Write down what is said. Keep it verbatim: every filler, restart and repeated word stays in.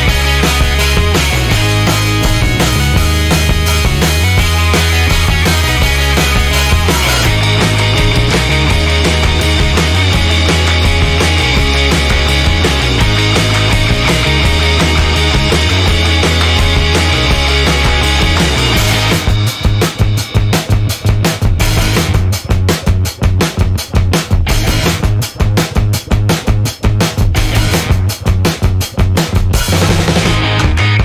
(no speech)